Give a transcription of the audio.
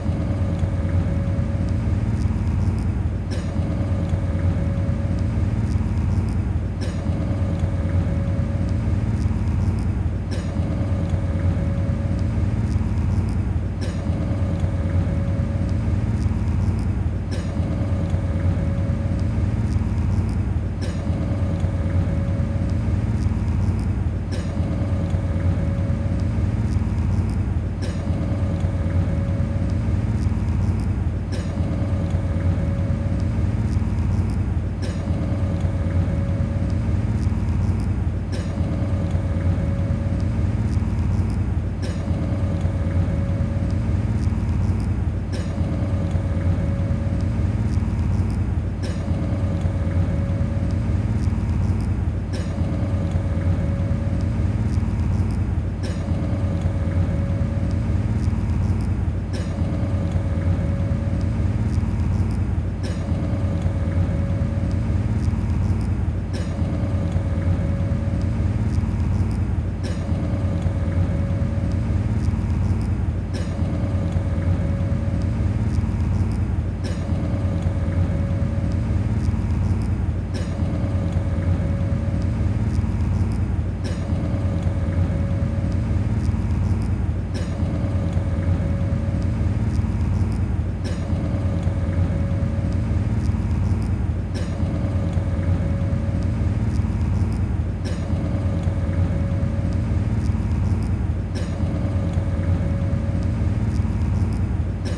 (no speech)